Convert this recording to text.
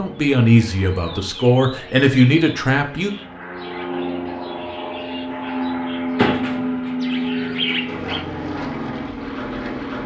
Don't be uneasy about the score, and if you need a trap, you